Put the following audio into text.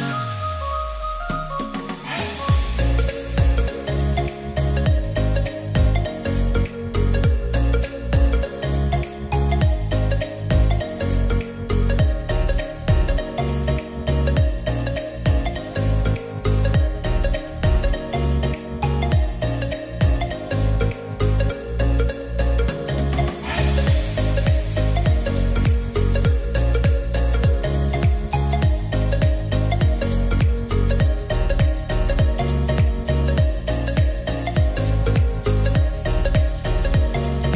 (no speech)